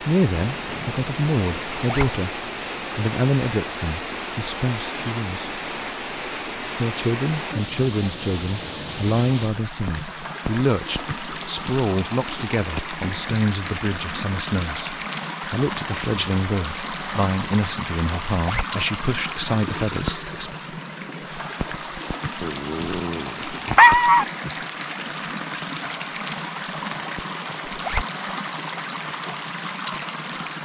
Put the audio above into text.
Near them was that of Maud, their daughter, and of Alan Edrickson, whose spouse she was. Their children and children's children were lying by their side. We lurched, sprawled, locked together on the stones of the bridge of summer snows. I looked at the fledgling bird, lying innocently in her palm, as she pushed aside the feathers that